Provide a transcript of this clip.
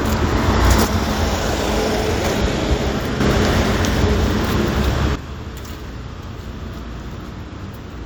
(no speech)